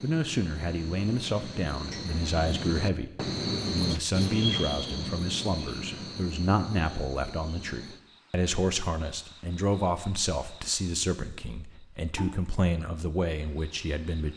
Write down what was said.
But no sooner had he lain himself down than his eyes grew heavy, and when the sunbeams roused him from his slumbers, there was not an apple left on the tree. Had his horse harnessed, and drove off himself to see the Serpent King, and to complain of the way in which he had been betrayed.